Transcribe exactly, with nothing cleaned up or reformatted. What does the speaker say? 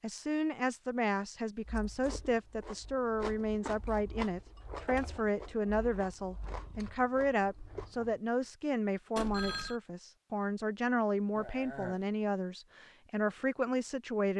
As soon as the mass has become so stiff that the stirrer remains upright in it, transfer it to another vessel and cover it up so that no skin may form on its surface. Horns are generally more painful than any others and are frequently situated